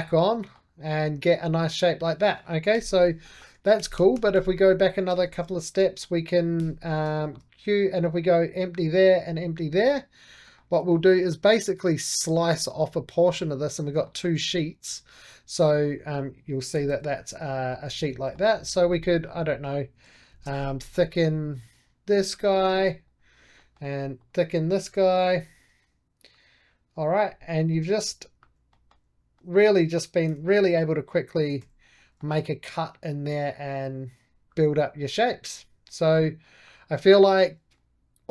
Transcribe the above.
on and get a nice shape like that. Okay, so that's cool. But if we go back another couple of steps, we can cue, and if we go empty there and empty there, what we'll do is basically slice off a portion of this, and we've got 2 sheets. So you'll see that that's a sheet like that. So we could, I don't know, thicken this guy and thicken this guy. All right, and you've just really been able to quickly make a cut in there and build up your shapes. So I feel like